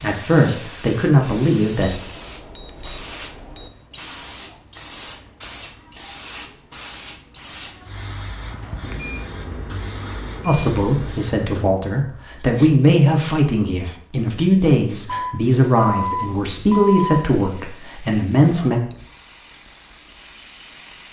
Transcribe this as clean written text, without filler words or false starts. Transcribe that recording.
At first, they could not believe that possible, he said to Walter, that we may have fighting here. In a few days, these arrived and were speedily set to work, and the men